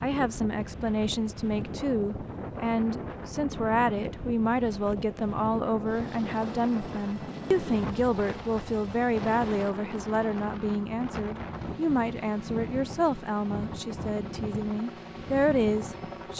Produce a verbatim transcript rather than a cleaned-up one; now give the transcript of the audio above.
I have some explanations to make too, and since we're at it, we might as well get them all over and have done with them. I do think Gilbert will feel very badly over his letter not being answered. You might answer it yourself, Alma," she said teasingly. "There it is."